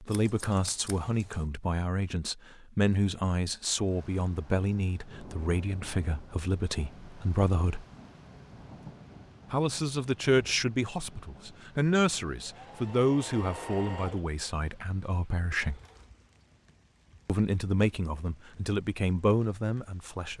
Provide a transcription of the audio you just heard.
The labour castes were honeycombed by our agents, men whose eyes saw beyond the belly need the radiant figure of liberty and brotherhood. Palaces of the church should be hospitals and nurseries for those who have fallen by the wayside and are perishing. Woven into the making of them until it became bone of them and flesh